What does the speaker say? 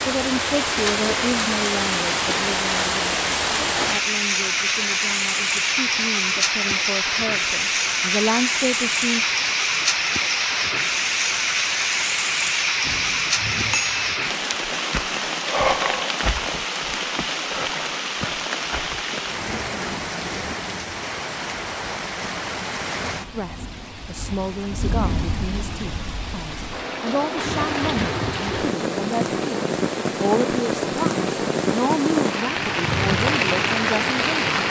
So that in Shakespeare there is no language but living and dying. That language which in the drama is the chief means of setting forth character, as a landscape is seen. Rest, a smouldering cigar between his teeth, eyes, and all the sham monuments included on their tables. All appear surprised, and all move rapidly towards English and dressing table.